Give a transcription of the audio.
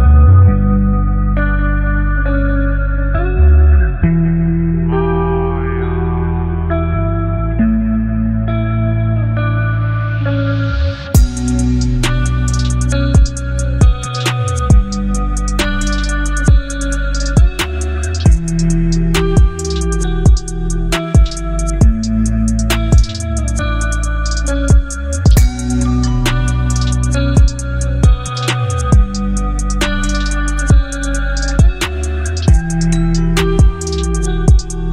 (no speech)